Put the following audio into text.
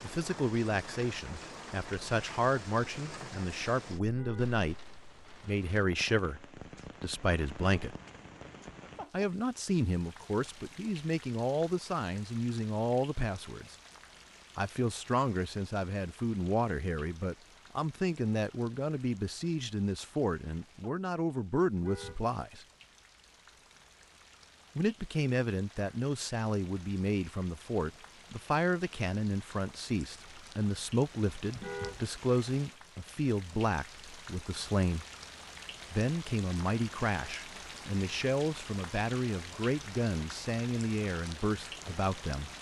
The physical relaxation after such hard marching and the sharp wind of the night made Harry shiver, despite his blanket. I have not seen him, of course, but he's making all the signs and using all the passwords. I feel stronger since I've had food and water, Harry, but I'm thinking that we're going to be besieged in this fort, and we're not overburdened with supplies. When it became evident that no sally would be made from the fort, the fire of the cannon in front ceased, and the smoke lifted, disclosing a field black with the slain. Then came a mighty crash, and the shells from a battery of great guns sang in the air and burst about them,